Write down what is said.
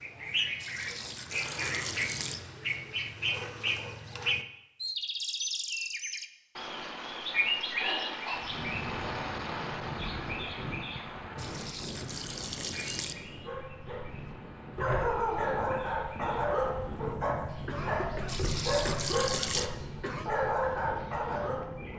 (no speech)